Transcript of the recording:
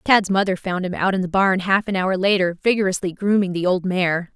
Tad's mother found him out in the barn half an hour later, vigorously grooming the old mare.